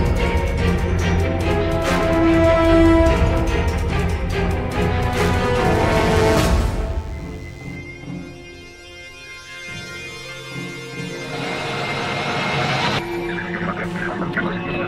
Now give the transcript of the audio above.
(no speech)